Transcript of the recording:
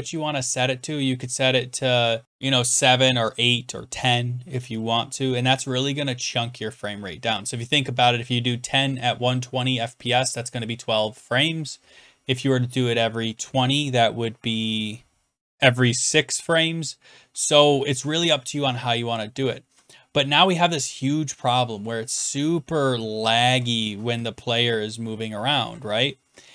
what you want to set it to. You could set it to, you know, 7 or 8 or 10 if you want to, and that's really going to chunk your frame rate down. So if you think about it, if you do 10 at 120 FPS, that's going to be 12 frames. If you were to do it every 20, that would be every 6 frames. So it's really up to you on how you want to do it. But now we have this huge problem where it's super laggy when the player is moving around, right?